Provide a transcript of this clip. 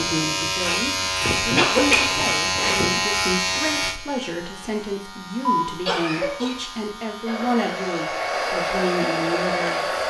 Pleasure to sentence you to be hanged, each and every one of you, for being a murderer.